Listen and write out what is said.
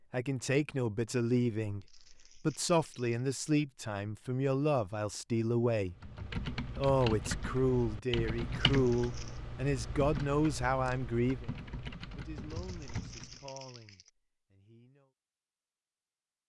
I can take no bitter leaving, but softly in the sleep time from your love I'll steal away. Oh, it's cruel, dearie, cruel, and his God knows how I'm grieving, but his loneliness is calling.